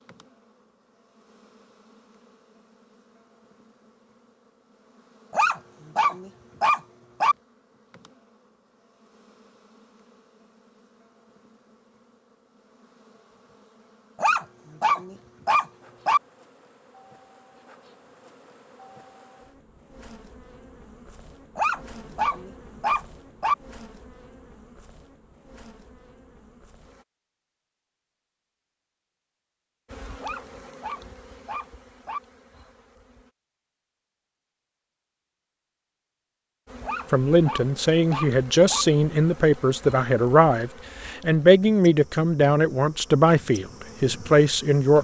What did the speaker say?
From Linton saying he had just seen in the papers that I had arrived, and begging me to come down at once to Byfield, his place in Yorkshire.